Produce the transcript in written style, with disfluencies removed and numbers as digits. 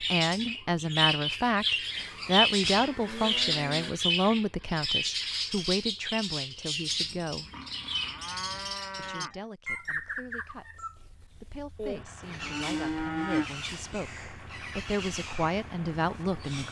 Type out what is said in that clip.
And, as a matter of fact, that redoubtable functionary was alone with the Countess, who waited trembling till he should go. The picture delicate and clearly cut. The pale face seemed to light up and live when she spoke, but there was a quiet and devout look in the